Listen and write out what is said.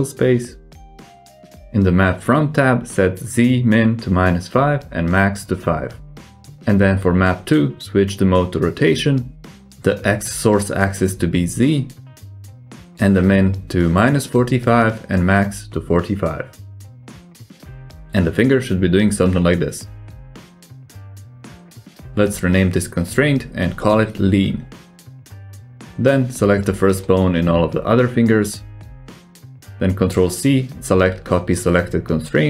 space. In the Map From tab, set Z min to -5 and max to 5. And then for Map 2, switch the mode to rotation, the X source axis to be Z, and the min to -45 and max to 45. And the finger should be doing something like this. Let's rename this constraint and call it lean. Then select the first bone in all of the other fingers. Then Ctrl C, select copy selected constraint.